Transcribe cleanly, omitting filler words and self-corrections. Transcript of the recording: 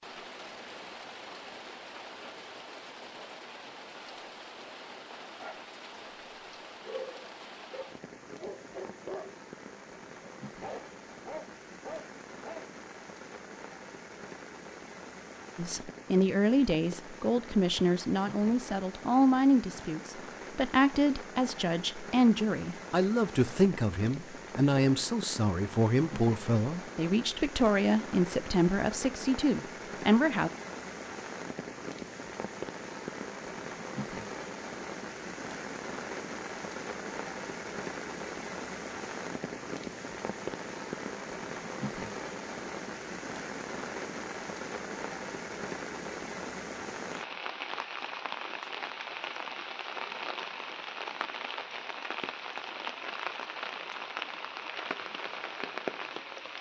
In the early days, gold commissioners not only settled all mining disputes, but acted as judge and jury. I love to think of him, and I am so sorry for him, poor fellow. They reached Victoria in September of '62 and were housed.